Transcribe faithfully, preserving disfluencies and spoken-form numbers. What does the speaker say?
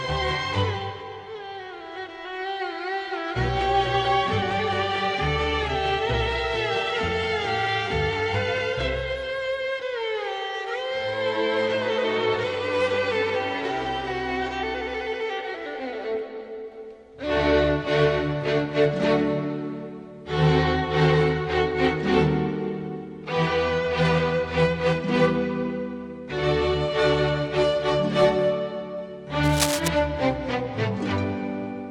(no speech)